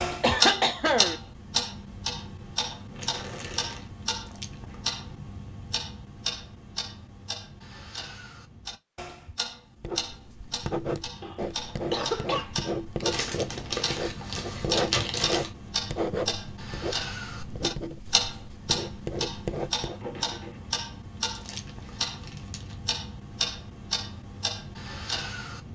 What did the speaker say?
(no speech)